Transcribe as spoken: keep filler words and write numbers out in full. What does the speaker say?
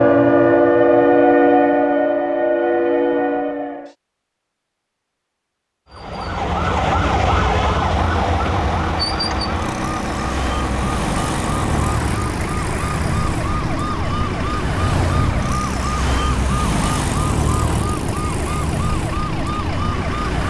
(no speech)